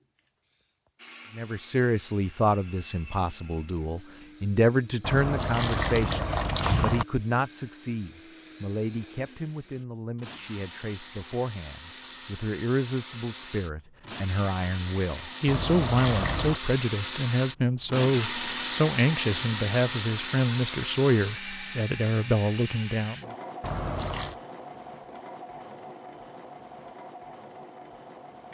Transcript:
Never seriously thought of this impossible duel, endeavored to turn the conversation, but he could not succeed. Milady kept him within the limits she had traced beforehand, with her irresistible spirit and her iron will. He is so violent, so prejudiced, and has been so anxious in behalf of his friend Mr. Sawyer, added Arabella, looking down.